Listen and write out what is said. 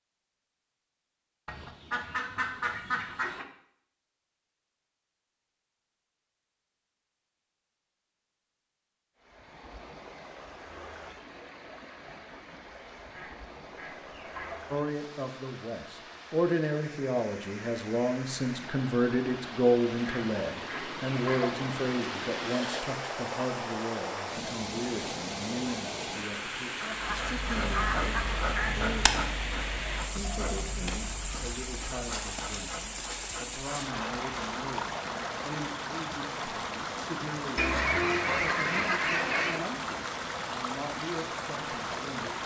Story of the West. Ordinary theology has long since converted its gold into lead, and words and phrases that once touched the heart of the world have become wearisome and meaningless to repetition. Speaking of music, introduce me. A little child is drinking. A drama made in millions. An ingredient hidden in millions. But the music is not the answer. And not the exception to the